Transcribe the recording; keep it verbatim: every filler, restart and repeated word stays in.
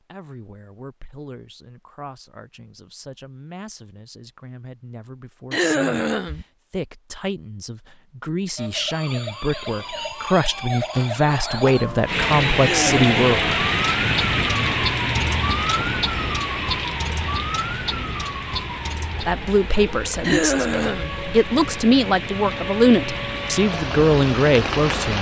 Everywhere were pillars and cross-archings of such a massiveness as Graham had never before seen. Thick titans of greasy, shining brickwork crushed beneath the vast weight of that complex city world. That blue paper, said Missus Baker. It looks to me like the work of a lunatic. Perceived the girl in gray close to him.